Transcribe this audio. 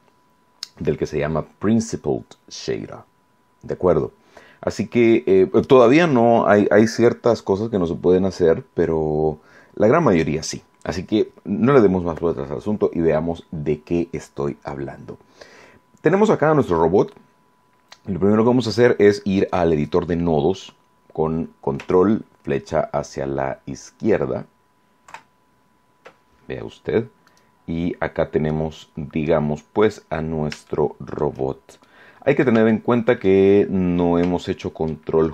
del que se llama Principled Shader. ¿De acuerdo? Así que todavía no hay ciertas cosas que no se pueden hacer, pero la gran mayoría sí. Así que no le demos más vueltas al asunto y veamos de qué estoy hablando. Tenemos acá a nuestro robot. Lo primero que vamos a hacer es ir al editor de nodos con control, flecha hacia la izquierda. Vea usted. Y acá tenemos, digamos, pues a nuestro robot. Hay que tener en cuenta que no hemos hecho control